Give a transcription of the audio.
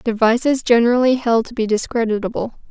Devices generally held to be discreditable.